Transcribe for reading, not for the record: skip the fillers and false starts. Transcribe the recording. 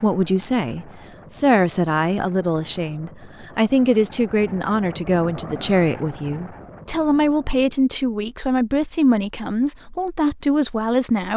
What would you say?" "Sir," said I, a little ashamed, "I think it is too great an honour to go into the chariot with you." "Tell them I will pay it in 2 weeks when my birthday money comes. Won't that do as well as now?"